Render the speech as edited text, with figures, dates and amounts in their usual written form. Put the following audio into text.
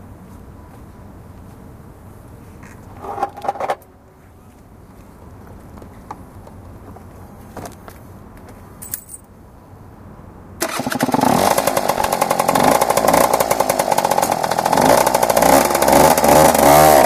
(no speech)